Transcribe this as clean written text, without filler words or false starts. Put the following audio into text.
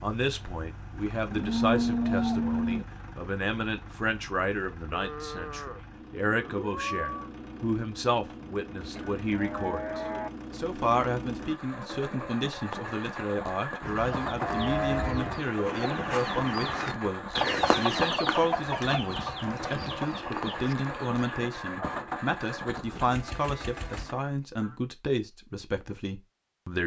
On this point, we have the decisive testimony of an eminent French writer of the 9th century, Eric of Auxerre, who himself witnessed what he records. So far I have been speaking of certain conditions of the literary art arising out of the medium or material in or upon which it works, the essential qualities of language and its aptitude for contingent ornamentation, matters which define scholarship as science and good taste, respectively. There